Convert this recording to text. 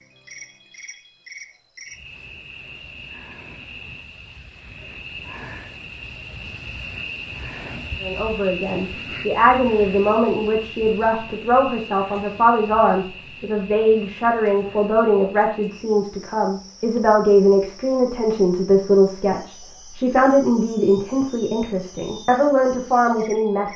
Over again, the agony of the moment in which she had rushed to throw herself on her father's arm, with a vague, shuddering foreboding of wretched scenes to come. Isabel gave an extreme attention to this little sketch. She found it indeed intensely interesting. Never learned to farm with any method.